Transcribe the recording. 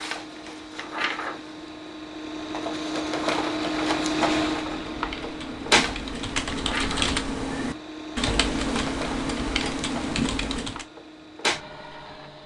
(no speech)